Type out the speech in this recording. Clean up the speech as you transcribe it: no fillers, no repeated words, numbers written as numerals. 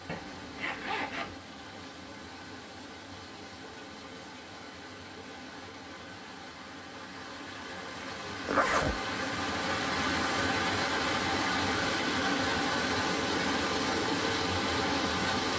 (no speech)